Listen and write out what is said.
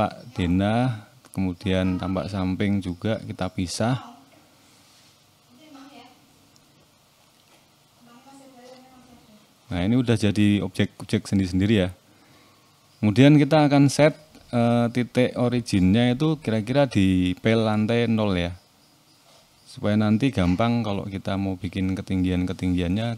denah, kemudian tampak samping juga kita pisah. Nah, ini udah jadi objek sendiri-sendiri ya. Kemudian kita akan set titik originnya itu kira-kira di pel lantai 0 ya. Supaya nanti gampang kalau kita mau bikin ketinggiannya